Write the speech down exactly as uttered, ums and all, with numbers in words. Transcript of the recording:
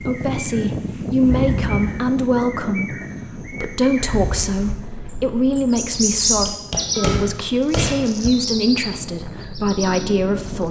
Oh, Bessie, you may come and welcome, but don't talk so. It really makes me sorry. I was curiously amused and interested by the idea of fun.